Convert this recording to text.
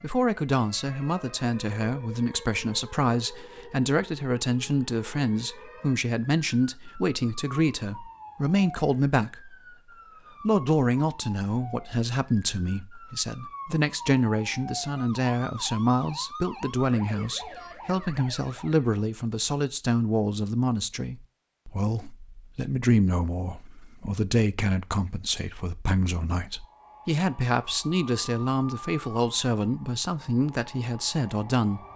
Before I could answer, her mother turned to her with an expression of surprise, and directed her attention to the friends whom she had mentioned, waiting to greet her. Romayne called me back. "Lord Loring ought to know what has happened to me," he said. The next generation, the son and heir of Sir Miles, built the dwelling house, helping himself liberally from the solid stone walls of the monastery. "Well, let me dream no more, or the day cannot compensate for the pangs of night." He had, perhaps, needlessly alarmed the faithful old servant by something that he had said or done.